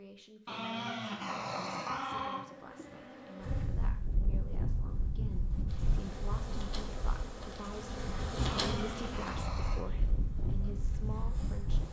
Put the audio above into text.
creation for millions of years, similar to plastic, and after that, for nearly as long again, seemed lost in deep thought, his eyes fixed on the misty grass before him, in his small French